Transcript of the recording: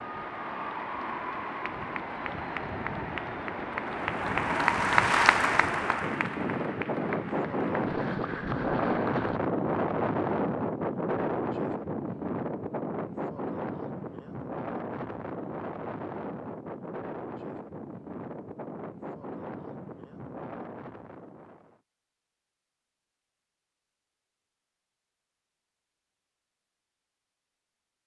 (no speech)